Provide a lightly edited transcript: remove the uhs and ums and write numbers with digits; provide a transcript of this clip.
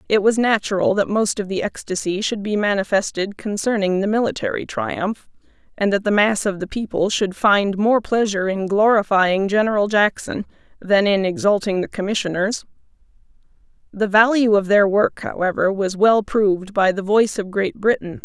It was natural that most of the ecstasy should be manifested concerning the military triumph, and that the mass of the people should find more pleasure in glorifying General Jackson than in exalting the commissioners. The value of their work, however, was well proved by the Voice of Great Britain,